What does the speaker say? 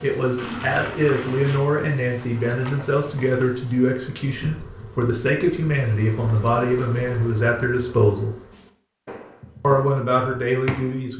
It was as if Leonora and Nancy banded themselves together to do execution for the sake of humanity upon the body of a man who was at their disposal. Laura went about her daily duties